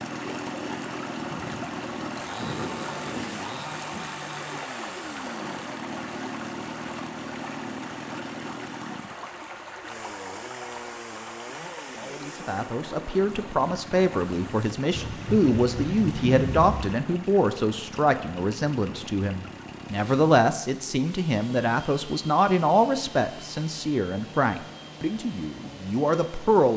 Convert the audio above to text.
pathos appeared to promise favorably for his mission. Who was the youth he had adopted, and who bore so striking a resemblance to him? Nevertheless, it seemed to him that Athos was not in all respects sincere and frank. According to you, you are the pearl